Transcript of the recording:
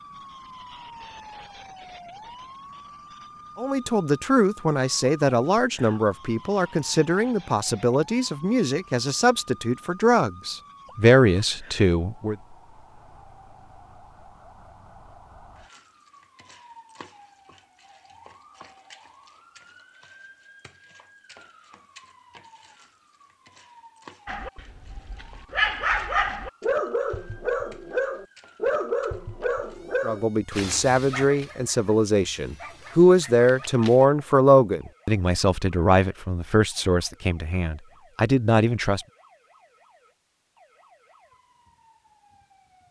Only told the truth when I say that a large number of people are considering the possibilities of music as a substitute for drugs. Various, too, were... struggle between savagery and civilization. Who was there to mourn for Logan? Letting myself to derive it from the first source that came to hand. I did not even trust